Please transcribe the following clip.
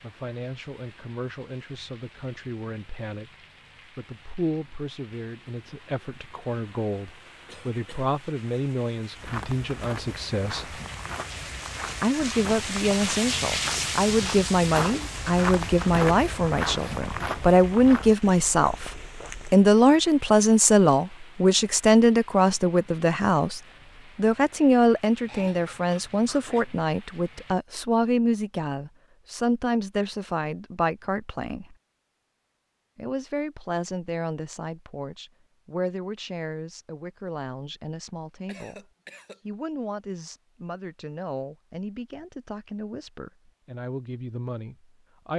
The financial and commercial interests of the country were in panic, but the pool persevered in its effort to corner gold, with a profit of many millions contingent on success. I would give up the unessential. I would give my money, I would give my life for my children, but I wouldn't give myself. In the large and pleasant salon, which extended across the width of the house, the Ratignolles entertained their friends once a fortnight with a soirée musicale, sometimes diversified by card playing. It was very pleasant there on the side porch, where there were chairs, a wicker lounge, and a small table. He wouldn't want his mother to know, and he began to talk in a whisper. And I will give you the money. I